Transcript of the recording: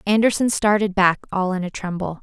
Anderson started back all in a tremble.